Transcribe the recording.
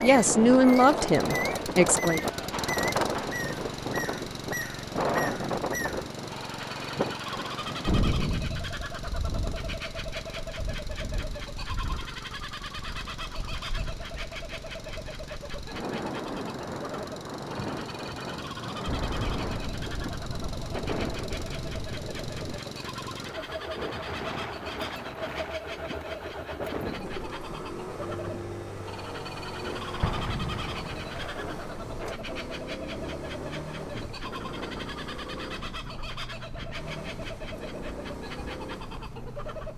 Yes, knew and loved him, exclaimed.